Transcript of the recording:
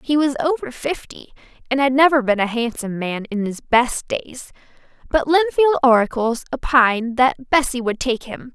He was over 50 and had never been a handsome man in his best days, but Linfield oracles opined that Bessie would take him.